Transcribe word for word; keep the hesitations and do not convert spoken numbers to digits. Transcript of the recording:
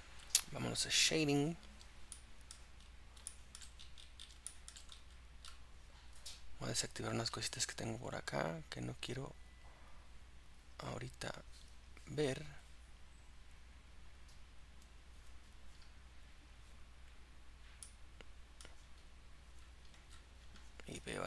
Vámonos a shading. Voy a desactivar unas cositas que tengo por acá que no quiero ahorita ver. Y veo